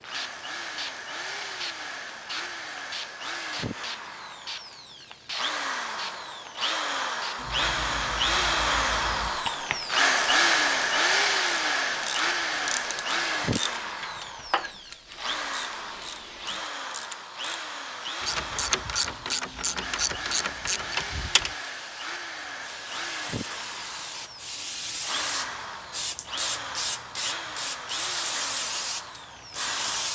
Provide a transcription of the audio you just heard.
(no speech)